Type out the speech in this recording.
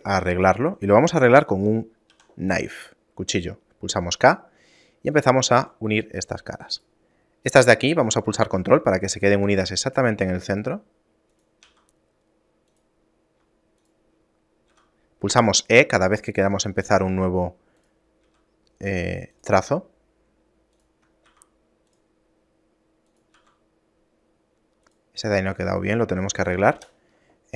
a arreglarlo y lo vamos a arreglar con un knife, cuchillo. Pulsamos K y empezamos a unir estas caras. Estas de aquí vamos a pulsar control para que se queden unidas exactamente en el centro. Pulsamos E cada vez que queramos empezar un nuevo trazo. Ese de ahí no ha quedado bien, lo tenemos que arreglar.